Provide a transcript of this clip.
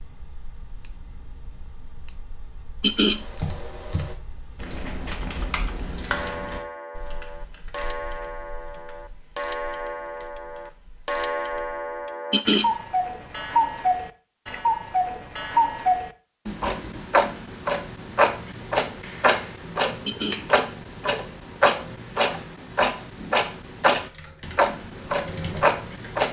(no speech)